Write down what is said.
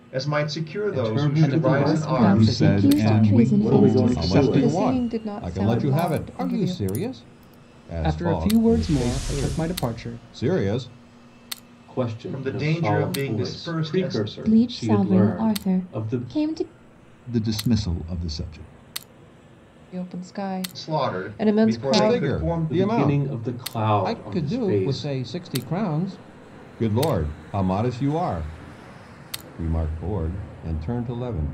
as might secure those who should rise in arms. Said, and we closed accepting what? I can let you have it. Are you serious? After a few words more, I took my departure. Serious? Question. From the danger of being dispersed as Bleach Salvador Arthur came to the dismissal of the subject. The open sky. Slaughtered. An immense crowd could form the beginning of the cloud. I could do it with, say, 60 crowns. Good Lord, how modest you are. Remarked Ford and turned to Levin.